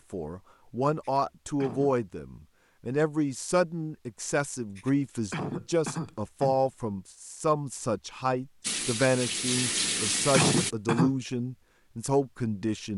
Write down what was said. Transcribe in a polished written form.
for, one ought to avoid them. And every sudden excessive grief is just a fall from some such height, the vanishing of such a delusion, and so condition